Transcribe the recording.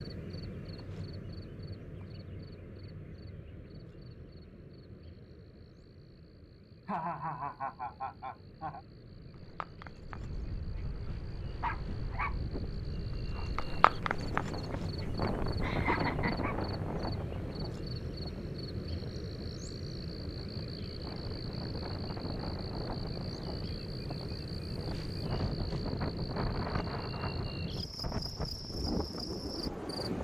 (no speech)